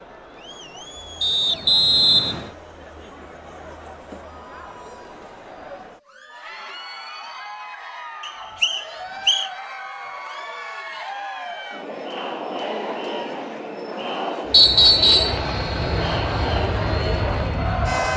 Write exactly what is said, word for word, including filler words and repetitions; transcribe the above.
(no speech)